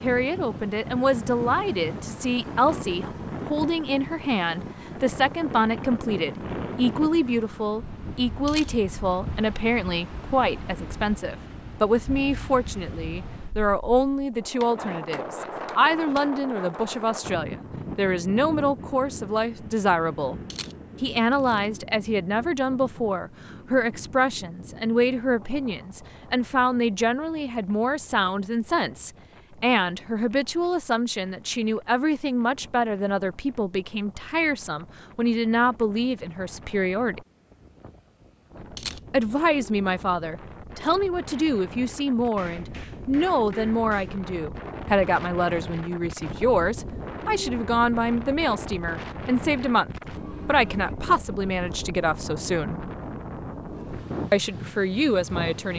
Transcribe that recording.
Harriet opened it and was delighted to see Elsie holding in her hand the second bonnet completed, equally beautiful, equally tasteful, and apparently quite as expensive. "But with me, fortunately, there are only the two alternatives, either London or the bush of Australia. There is no middle course of life desirable." He analyzed, as he had never done before, her expressions and weighed her opinions, and found they generally had more sound than sense, and her habitual assumption that she knew everything much better than other people became tiresome when he did not believe in her superiority. "Advise me, my father. Tell me what to do if you see more and know than more I can do. Had I got my letters when you received yours, I should have gone by the mail steamer and saved a month. But I cannot possibly manage to get off so soon. I should prefer you as my attorney